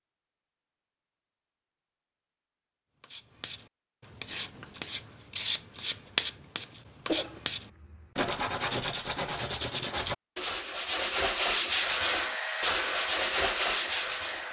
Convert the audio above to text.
(no speech)